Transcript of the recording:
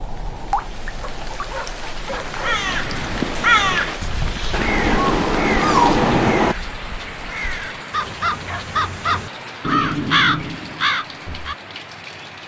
(no speech)